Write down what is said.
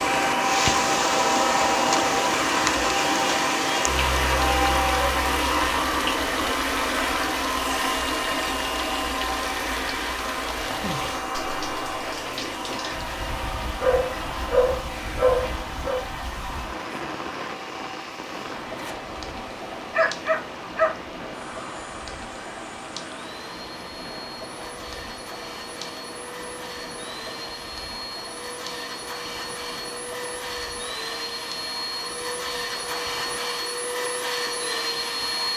(no speech)